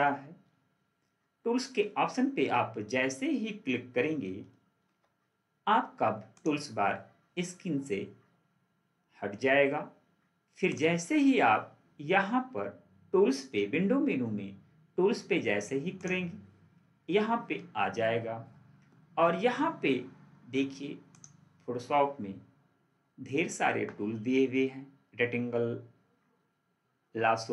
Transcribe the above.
है। टूल्स के ऑप्शन पे आप जैसे ही क्लिक करेंगे आपका टूल्स बार स्क्रीन से हट जाएगा। फिर जैसे ही आप यहाँ पर टूल्स पे विंडो मेनू में टूल्स पे जैसे ही करेंगे यहाँ पे आ जाएगा और यहाँ पे देखिए फोटोशॉप में ढेर सारे टूल दिए हुए हैं। Rectangle, lasso,